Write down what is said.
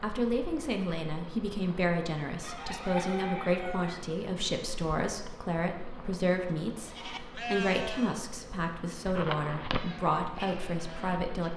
After leaving St. Helena, he became very generous, disposing of a great quantity of ship's stores, claret, preserved meats, and great casks packed with soda water, brought out for his private